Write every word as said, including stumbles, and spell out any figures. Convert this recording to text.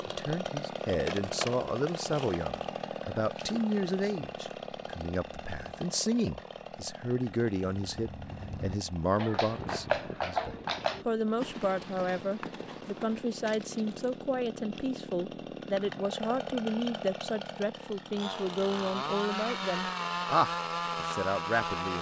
He turned his head and saw a little Savoyard, about ten years of age, coming up the path and singing, his hurdy-gurdy on his hip and his marmal-box on his back. For the most part, however, the countryside seemed so quiet and peaceful that it was hard to believe that such dreadful things were going on all about them. "Ah!" he set out rapidly